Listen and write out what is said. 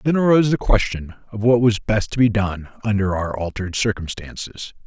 Then arose the question of what was best to be done under our altered circumstances.